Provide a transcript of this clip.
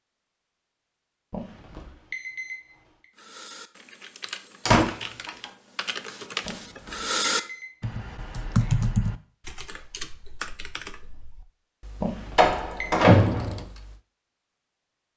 (no speech)